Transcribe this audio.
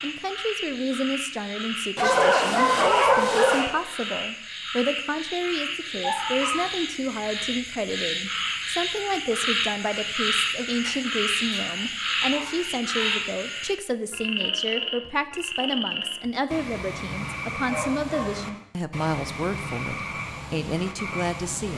In countries where reason is stronger than superstition, things think it's impossible. Where the contrary is the case, there is nothing too hard to be credited. Something like this was done by the priests of ancient Greece and Rome, and a few centuries ago, tricks of the same nature were practiced by the monks and other libertines upon some of the vision. I have Miles' word for it. Ain't any too glad to see it.